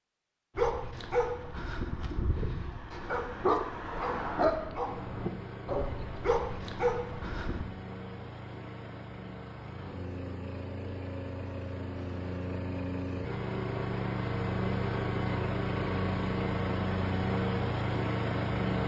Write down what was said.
(no speech)